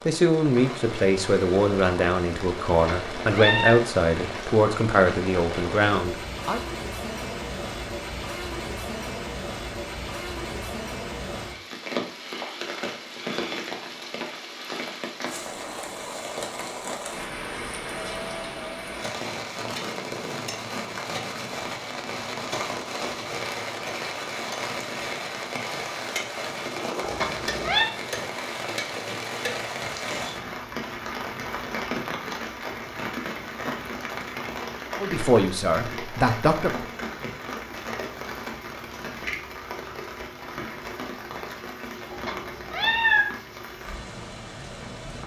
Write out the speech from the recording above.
They soon reached a place where the one ran down into a corner and went outside it towards comparatively open ground. Before you, sir, that Dr.